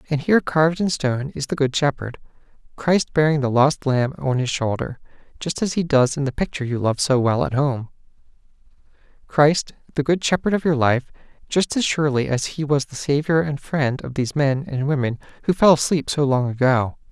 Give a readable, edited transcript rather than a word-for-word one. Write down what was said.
And here carved in stone is the Good Shepherd, Christ bearing the lost lamb on his shoulder, just as he does in the picture you love so well at home. Christ, the Good Shepherd of your life, just as surely as he was the Savior and friend of these men and women who fell asleep so long ago.